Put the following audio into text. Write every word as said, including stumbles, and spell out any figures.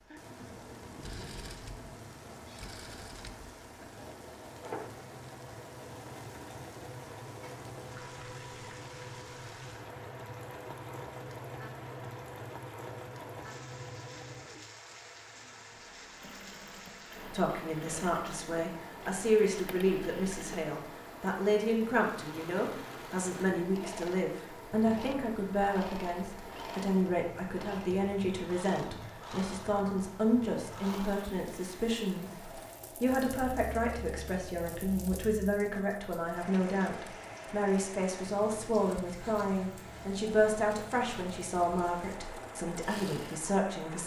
Talking in this heartless way, I seriously believe that Missus Hale, that lady in Crampton, you know, hasn't many weeks to live. And I think I could bear up against, at any rate I could have the energy to resent, Missus Thornton's unjust, impertinent suspicions. You had a perfect right to express your opinion, which was a very correct one, I have no doubt. Mary's face was all swollen with crying, and she burst out afresh when she saw Margaret, seemed evidently searching for